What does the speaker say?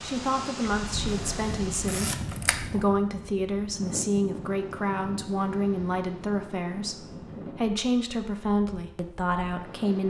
She thought that the months she had spent in the city, the going to theaters and the seeing of great crowds wandering in lighted thoroughfares, had changed her profoundly. The thought out came in